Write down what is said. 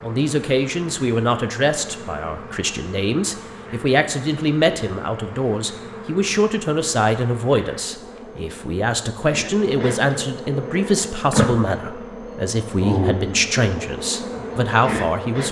On these occasions we were not addressed by our Christian names. If we accidentally met him out of doors, he was sure to turn aside and avoid us. If we asked a question, it was answered in the briefest possible manner, as if we had been strangers. But how far he was